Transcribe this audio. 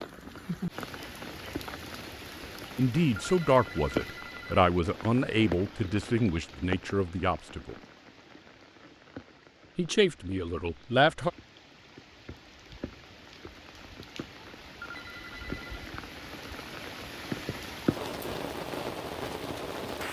Indeed, so dark was it that I was unable to distinguish the nature of the obstacle. He chaffed me a little, laughed hard.